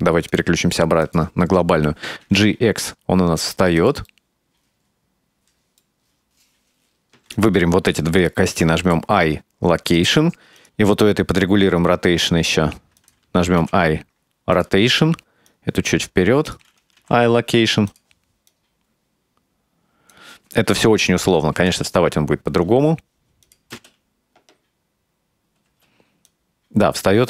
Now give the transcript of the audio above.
Давайте переключимся обратно на глобальную. GX, он у нас встает. Выберем вот эти две кости, нажмем I Location. И вот у этой подрегулируем Rotation еще. Нажмем I Rotation. Эту чуть вперед. I Location. Это все очень условно. Конечно, вставать он будет по-другому. Да, встает